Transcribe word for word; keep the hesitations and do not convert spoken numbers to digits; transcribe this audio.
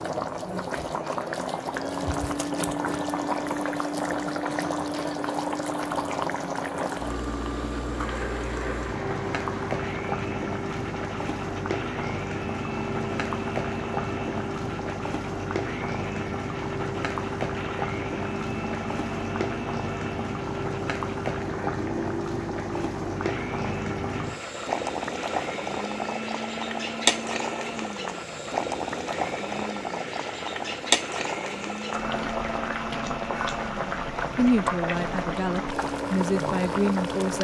Continue to arrive at the gallop, and as if by agreement also